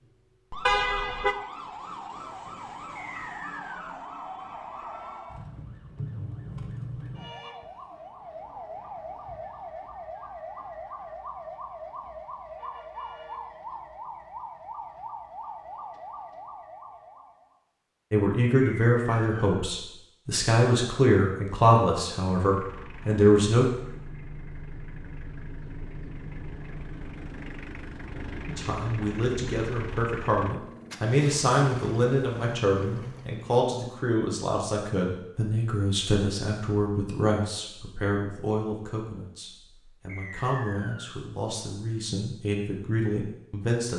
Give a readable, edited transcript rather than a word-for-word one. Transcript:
They were eager to verify their hopes. The sky was clear and cloudless, however, and there was no time. We lived together in perfect harmony. I made a sign with the linen of my turban and called to the crew as loud as I could. The negroes fed us afterward with rice prepared with oil of coconuts, and my comrades, who had lost their reason, ate of it greedily, convinced that